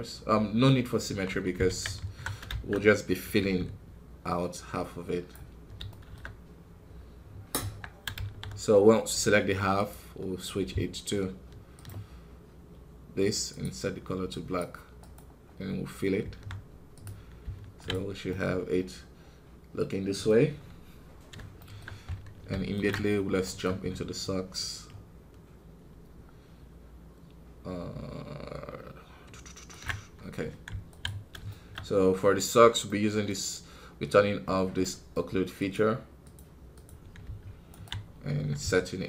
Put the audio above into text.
No need for symmetry because we'll just be filling out half of it. So we'll select the half, we'll switch it to this and set the color to black, and we'll fill it. So we should have it looking this way, and immediately let's jump into the socks. Okay, so for the socks we'll be using this, we're turning off this occlude feature and setting it